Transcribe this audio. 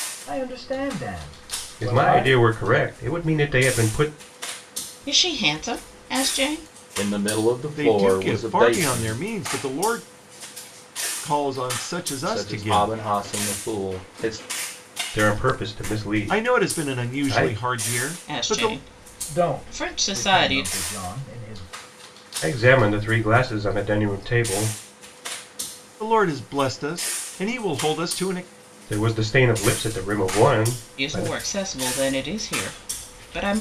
I understand that. If my idea were correct, it would mean that they have been put... Is she handsome? Asked Jay. In the middle of the floor was a basin. On their means, but the Lord calls on such as us to give. Bob and Hassan the fool. They're on purpose to mislead. I know it has been an unusually hard year. Asked Jay. Don't. French society. I examined the 3 glasses on the dining room table. The Lord has blessed us, and He will hold us to an... There was the stain of lips at the rim of one. It's more accessible than it is here. But I'm